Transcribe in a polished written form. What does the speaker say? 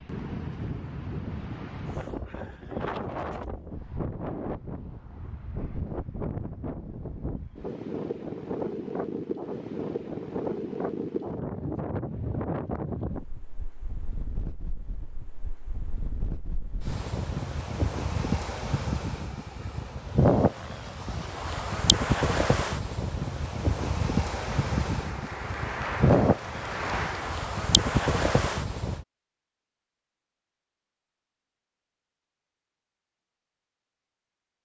(no speech)